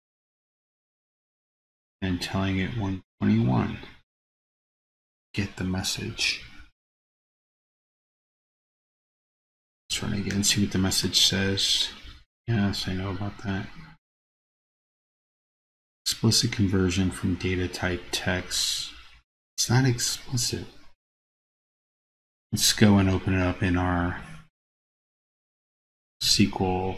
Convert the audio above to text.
and telling it 121. Get the message. Let's run again, see what the message says. Yes, I know about that. Explicit conversion from data type text. It's not explicit. Let's go and open it up in our SQL